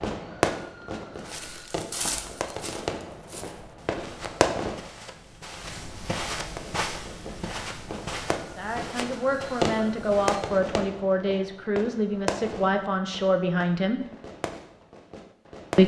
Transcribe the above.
Kind of work for a man to go off for a 24 days cruise, leaving a sick wife on shore behind him.